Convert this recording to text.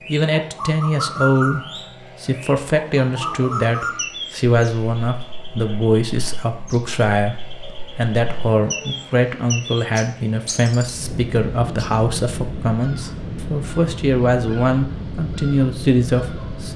Even at 10 years old, she perfectly understood that she was one of the voices of Brookshire, and that her great-uncle had been a famous Speaker of the House of Commons. Her first year was one continual series of